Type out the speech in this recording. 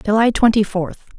July 24th.